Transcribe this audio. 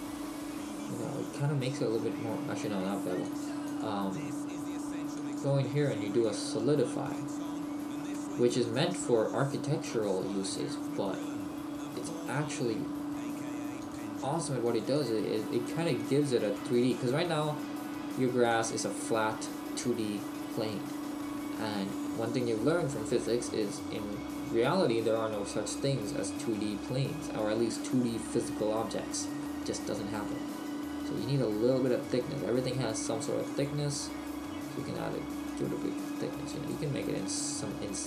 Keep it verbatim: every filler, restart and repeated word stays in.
You know, it kind of makes it a little bit more, actually no, not bevel. Um, go in here and you do a solidify, which is meant for architectural uses, but it's actually awesome at what it does. It, it, it kind of gives it a three D, because right now your grass is a flat two D plane, and one thing you've learned from physics is in reality there are no such things as two D planes, or at least two D physical objects. It just doesn't happen. So you need a little bit of thickness. Everything has some sort of thickness, so you can add it to the thickness. You know, you can make it in some in